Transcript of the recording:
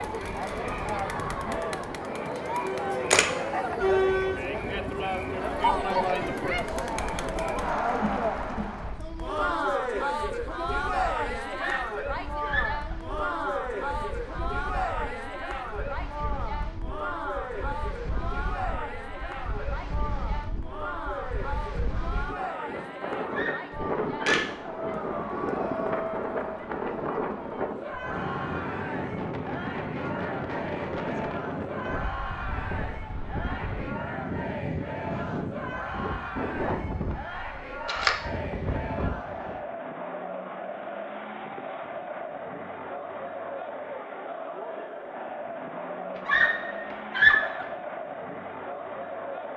(no speech)